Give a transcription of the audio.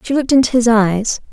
She looked into his eyes.